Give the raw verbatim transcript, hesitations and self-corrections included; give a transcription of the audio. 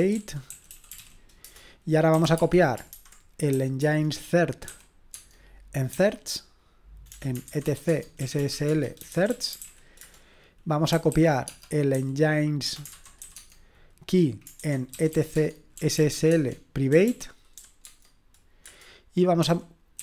y ahora vamos a copiar el engine search en search, en etc ssl search. Vamos a copiar el engines key en etc ssl private y vamos a